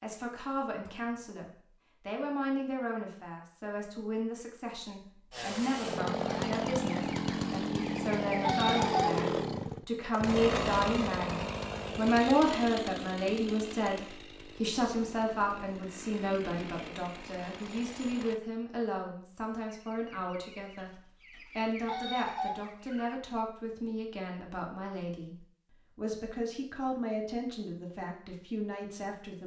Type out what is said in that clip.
As for Carver and Councillor, they were minding their own affairs so as to win the succession, and never found it their business, at least so their desire was to come near the dying man. When my lord heard that my lady was dead, he shut himself up and would see nobody but the doctor, who used to be with him alone, sometimes for an hour together. And after that, the doctor never talked with me again about my lady. Was because he called my attention to the fact a few nights after the